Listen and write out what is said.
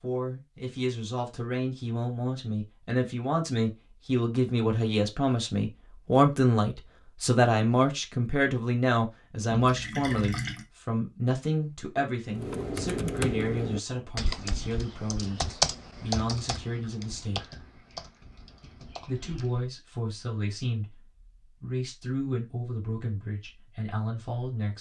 For if he is resolved to reign, he won't want me, and if he wants me, he will give me what he has promised me, warmth and light, so that I march comparatively now as I marched formerly, from nothing to everything. Certain great areas are set apart for these yearly pilgrimages, beyond the securities of the state. The two boys, for so they seemed, raced through and over the broken bridge, and Alan followed next.